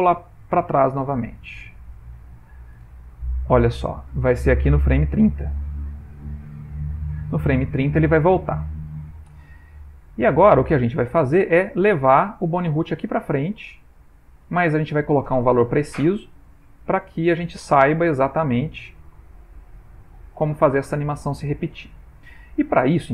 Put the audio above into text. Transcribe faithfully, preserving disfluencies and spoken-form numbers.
lá para trás novamente. Olha só, vai ser aqui no frame trinta. No frame trinta ele vai voltar. E agora o que a gente vai fazer é levar o Bonnie Root aqui para frente, mas a gente vai colocar um valor preciso para que a gente saiba exatamente como fazer essa animação se repetir. E para isso,